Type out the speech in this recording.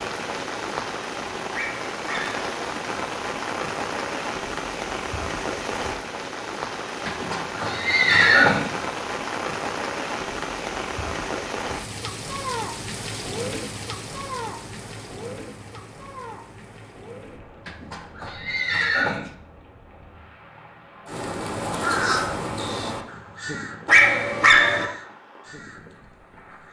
(no speech)